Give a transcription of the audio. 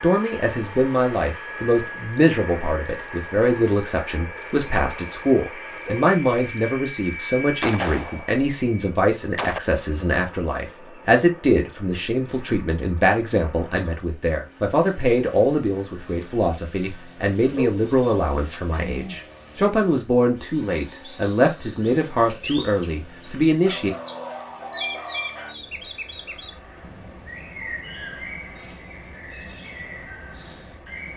Stormy as has been my life, the most miserable part of it, with very little exception, was passed at school, and my mind never received so much injury from any scenes of vice and excesses in afterlife, as it did from the shameful treatment and bad example I met with there. My father paid all the bills with great philosophy, and made me a liberal allowance for my age. Chopin was born too late, and left his native hearth too early, to be initiated.